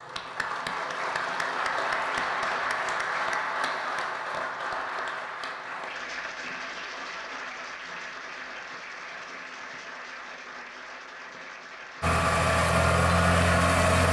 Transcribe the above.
(no speech)